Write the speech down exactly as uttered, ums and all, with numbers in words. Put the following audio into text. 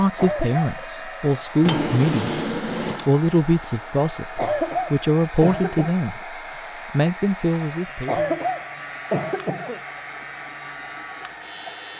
remarks of parents, or school committees, or little bits of gossip which are reported to them, make them feel as if people